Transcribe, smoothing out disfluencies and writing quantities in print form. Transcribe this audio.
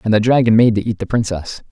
And the dragon made to eat the princess.